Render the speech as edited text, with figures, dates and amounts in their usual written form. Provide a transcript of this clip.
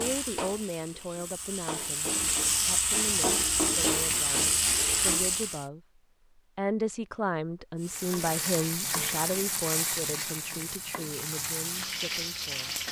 Here the old man toiled up the mountain, up from the mist, the way around, the ridge above, and as he climbed, unseen by him, a shadowy form flitted from tree to tree in the dim, dripping forest.